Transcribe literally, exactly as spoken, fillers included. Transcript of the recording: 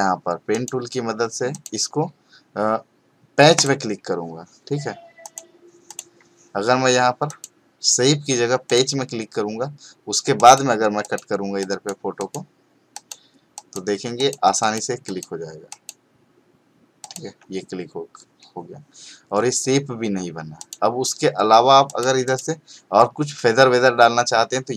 यहाँ पर pen tool की मदद से इसको पैच पे क्लिक करूँगा। ठीक है, अगर मैं यहाँ पर शेप की जगह पैच में क्लिक करूँगा, उसके बाद में अगर मैं कट करूँगा इधर पे फोटो को, तो देखेंगे आसानी से क्लिक हो जाएगा। ठीक है, ये क्लिक हो हो गया और ये शेप भी नहीं बना। अब उसके अलावा आप अगर इधर से और कुछ फेदर वेदर डालना चाहते हैं तो